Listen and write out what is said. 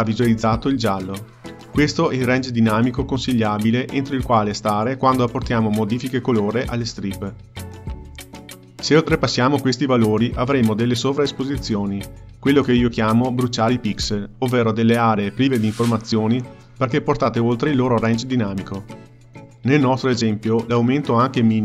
ha visualizzato il giallo. Questo è il range dinamico consigliabile entro il quale stare quando apportiamo modifiche colore alle strip. Se oltrepassiamo questi valori avremo delle sovraesposizioni, quello che io chiamo bruciare i pixel, ovvero delle aree prive di informazioni perché portate oltre il loro range dinamico. Nel nostro esempio l'aumento anche minimo